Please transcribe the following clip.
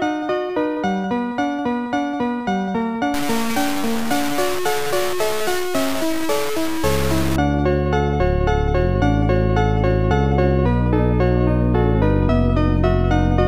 (no speech)